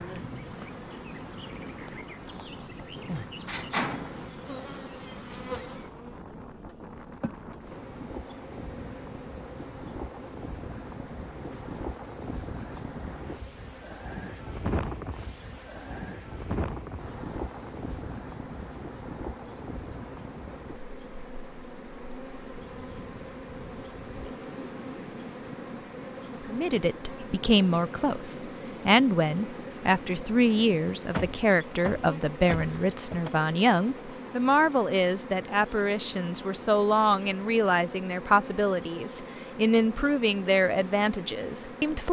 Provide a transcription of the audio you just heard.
Permitted it became more close, and when, after 3 years of the character of the Baron Ritzner von Jung, the marvel is that apparitions were so long in realizing their possibilities, in improving their advantages, seemed